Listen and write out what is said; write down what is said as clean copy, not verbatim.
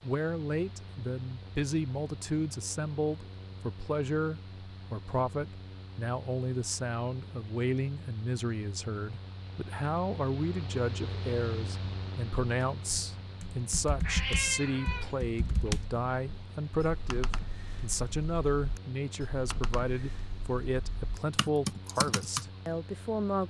Where late the busy multitudes assembled for pleasure or profit, now only the sound of wailing and misery is heard. But how are we to judge of heirs and pronounce in such a city plague will die unproductive, in such another nature has provided for it a plentiful harvest? Before